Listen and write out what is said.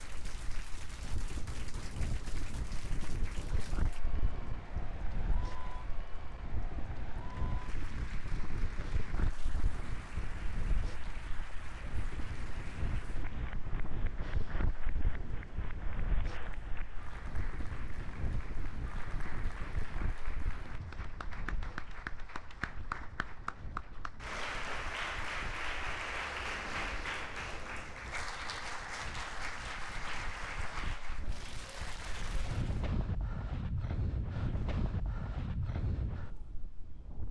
(no speech)